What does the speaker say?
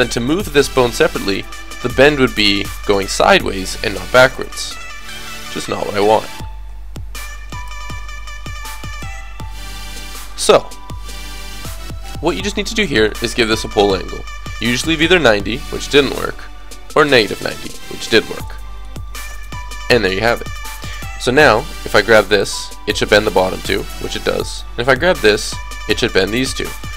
Then to move this bone separately, the bend would be going sideways and not backwards. Just not what I want. So, what you just need to do here is give this a pull angle. Usually of either 90, which didn't work, or negative 90, which did work. And there you have it. So now, if I grab this, it should bend the bottom two, which it does. And if I grab this, it should bend these two.